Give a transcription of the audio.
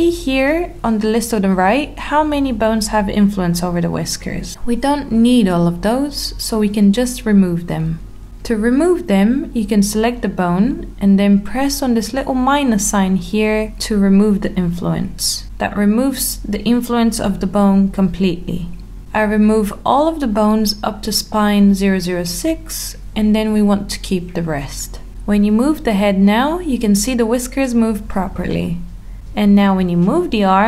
Here on the list on the right, how many bones have influence over the whiskers? We don't need all of those, so we can just remove them. To remove them, you can select the bone and then press on this little minus sign here to remove the influence. That removes the influence of the bone completely. I remove all of the bones up to spine 006, and then we want to keep the rest. When you move the head now, you can see the whiskers move properly. And now when you move the arm,